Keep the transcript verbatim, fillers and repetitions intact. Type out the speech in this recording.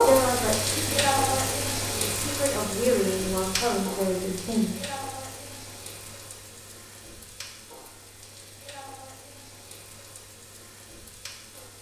There was like secret of weary while telling Corey this thing.